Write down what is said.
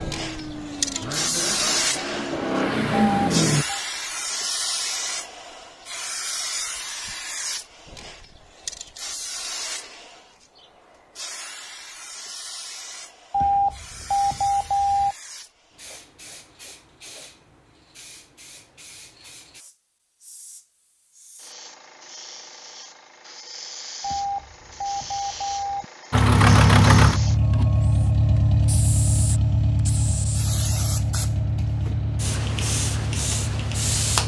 (no speech)